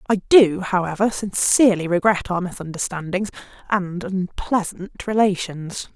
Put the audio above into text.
I do, however, sincerely regret our misunderstandings and unpleasant relations.